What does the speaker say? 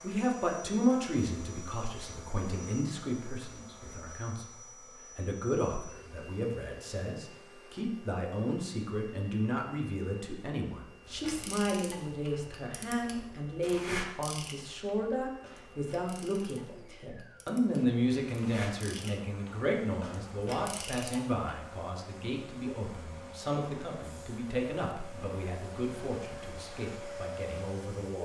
We have but too much reason to be cautious of acquainting indiscreet persons with our counsel. And a good author that we have read says, "Keep thy own secret and do not reveal it to anyone." She smilingly raised her hand and laid it on his shoulder without looking at him. Other than the music and dancers making a great noise, the watch passing by caused the gate to be opened, some of the company to be taken up, but we had the good fortune to escape by getting over the wall.